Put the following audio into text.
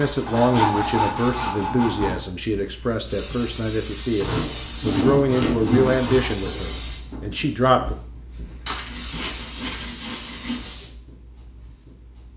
innocent longing which in a burst of enthusiasm she had expressed that first night at the theater was growing into a real ambition with her, and she dropped them.